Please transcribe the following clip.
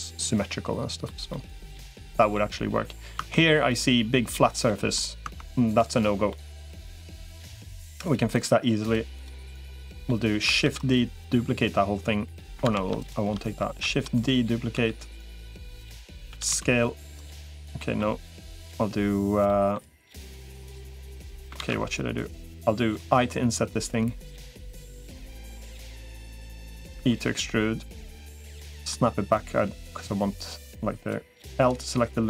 symmetrical and stuff, so that would actually work. Here I see big flat surface. That's a no-go. We can fix that easily. We'll do Shift D, duplicate that whole thing. Oh no, I won't take that. Shift D, duplicate. Scale. Okay, no. I'll do... okay, what should I do? I'll do I to inset this thing. E to extrude. Snap it back because I want like the L to select the